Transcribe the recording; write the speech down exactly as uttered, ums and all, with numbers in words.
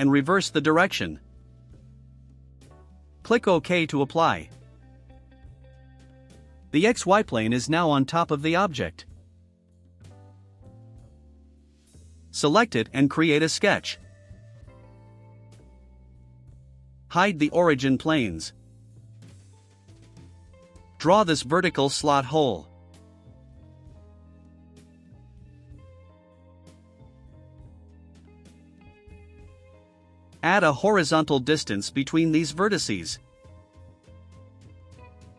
and reverse the direction. Click OK to apply. The X Y plane is now on top of the object. Select it and create a sketch. Hide the origin planes. Draw this vertical slot hole. Add a horizontal distance between these vertices.